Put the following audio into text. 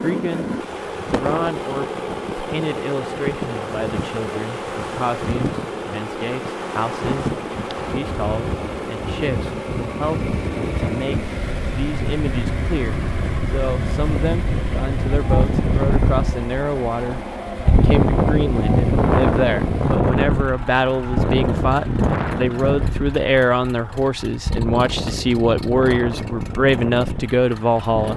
freaking drawn or painted illustrations by the children of costumes, landscapes, houses, tea stalls, and ships will help to make these images clear. So some of them got into their boats and rowed across the narrow water and came to Greenland and lived there. But whenever a battle was being fought, they rode through the air on their horses and watched to see what warriors were brave enough to go to Valhalla.